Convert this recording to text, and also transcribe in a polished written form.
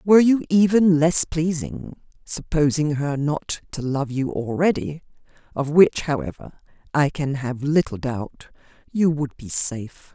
Were you even less pleasing, supposing her not to love you already, of which, however, I can have little doubt, you would be safe.